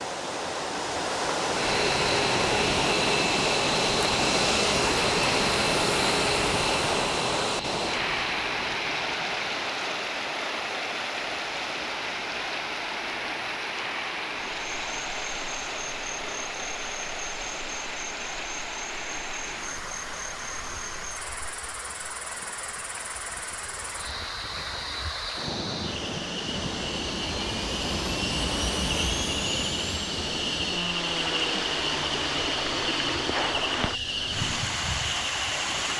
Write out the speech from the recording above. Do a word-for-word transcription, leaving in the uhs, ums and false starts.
(no speech)